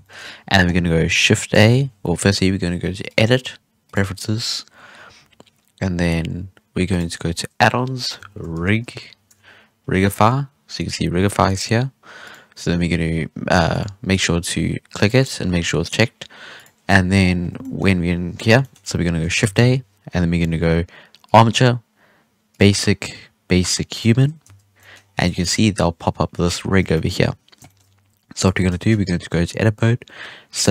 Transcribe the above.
and then we're going to go Shift A. Well, firstly we're going to go to Edit, Preferences, and then we're going to go to Add-ons, Rigify. So you can see Rigify is here. So then we're going to make sure to click it and make sure it's checked. And then when we're in here, so we're going to go Shift A, and then we're going to go Armature, Basic Human, and you can see they'll pop up this rig over here. So what we're going to do, we're going to go to Edit Mode,